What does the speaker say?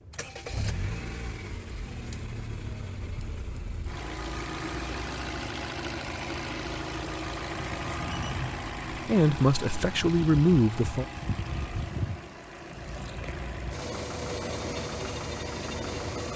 And must effectually remove the fault.